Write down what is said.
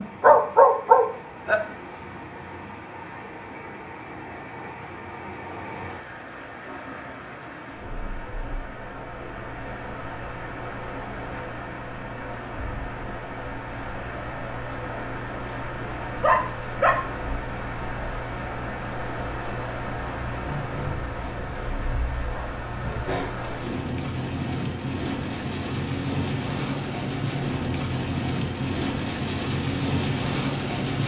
(no speech)